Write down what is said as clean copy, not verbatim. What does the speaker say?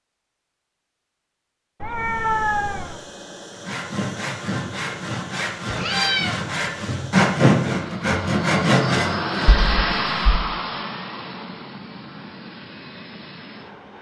(no speech)